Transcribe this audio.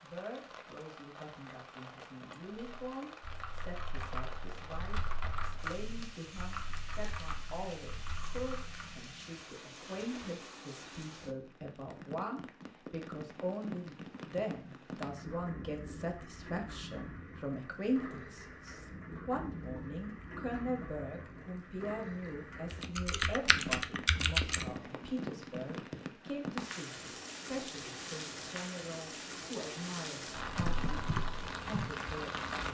bird, close the button back into the uniform, set yourself this right, explaining to her that one always could and should be acquainted with people above one, because only then does one get satisfaction from acquaintances. One morning, Colonel Berg, whom Pierre knew as he knew everybody in Moscow and Petersburg, came to see him, especially the General, who admired him and preferred